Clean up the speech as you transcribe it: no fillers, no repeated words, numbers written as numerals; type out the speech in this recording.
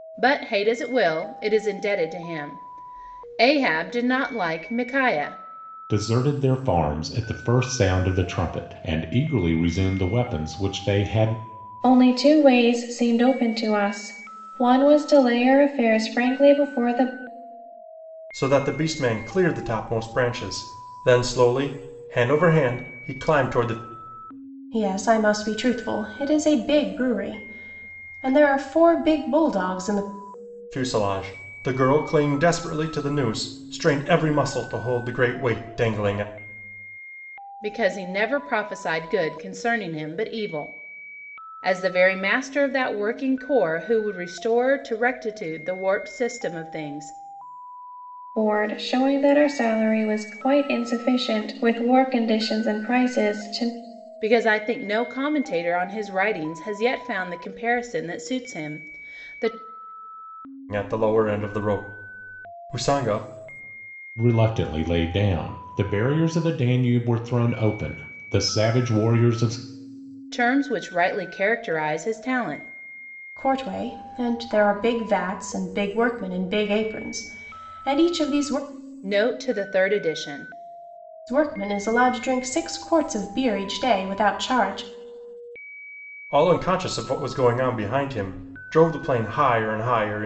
But, hate as it will, it is indebted to him. Ahab did not like Micaiah. Deserted their farms at the first sound of the trumpet, and eagerly resumed the weapons which they had. Only 2 ways seemed open to us. One was to lay our affairs frankly before so that the beast man cleared the topmost branches. Then slowly, hand over hand, he climbed toward the... Yes, I must be truthful. It is a big brewery. And there are 4 big bulldogs in the fuselage. The girl, clinging desperately to the noose, strained every muscle to hold the great weight dangling. Because he never prophesied good concerning him, but evil. As the very master of that working corps who would restore to rectitude the warped system of things. Board, showing that our salary was quite insufficient with war conditions and prices to... Because I think no commentator on his writings has yet found the comparison that suits him. At the lower end of the rope, Usanga reluctantly laid down. The barriers of the Danube were thrown open. The savage warriors of... Terms which rightly characterize his talent. Courtway, and there are big vats and big workmen in big aprons. And each of these Note to the 3rd edition. Workman is allowed to drink 6 quarts of beer each day without charge. All unconscious of what was going on behind him, drove the plane higher and higher